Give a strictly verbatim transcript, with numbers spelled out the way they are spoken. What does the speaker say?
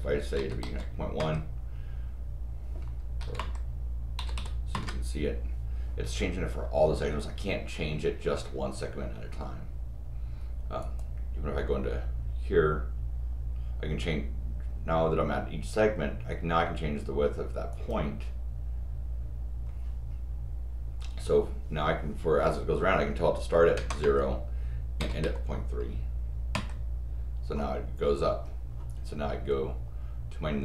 if I say to be zero point one, so you can see it, it's changing it for all the segments. I can't change it just one segment at a time. Um, even if I go into here, I can change, now that I'm at each segment, I can, now I can change the width of that point. So now I can, for as it goes around, I can tell it to start at zero and end at zero point three. So now it goes up. So now I go to my